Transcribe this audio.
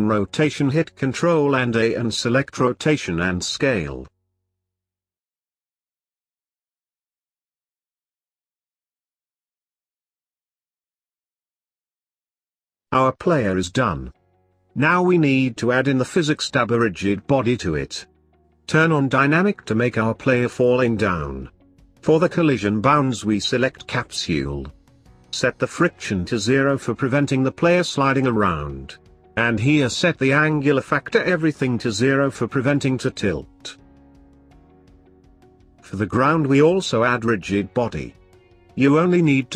rotation, hit Ctrl and A and select rotation and scale. Our player is done. Now we need to add in the physics tab a rigid body to it. Turn on dynamic to make our player falling down. For the collision bounds we select capsule. Set the friction to 0 for preventing the player sliding around. And here set the angular factor everything to 0 for preventing to tilt. For the ground we also add rigid body. You only need